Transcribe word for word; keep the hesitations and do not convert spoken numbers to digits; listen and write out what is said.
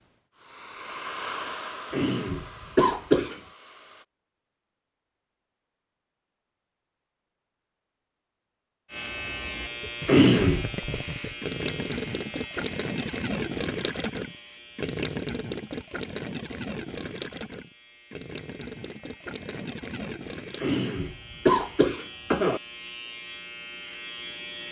(no speech)